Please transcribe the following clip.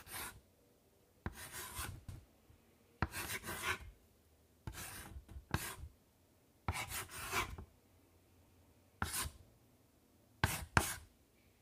(no speech)